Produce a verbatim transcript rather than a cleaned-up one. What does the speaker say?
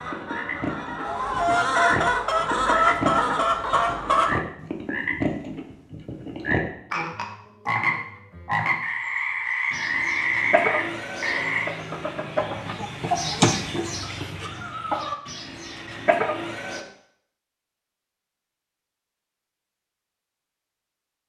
(no speech)